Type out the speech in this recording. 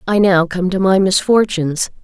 I now come to my misfortunes.